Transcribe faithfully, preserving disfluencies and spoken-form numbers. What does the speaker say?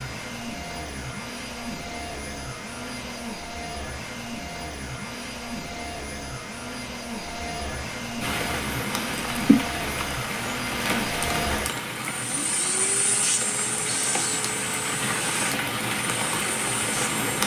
(no speech)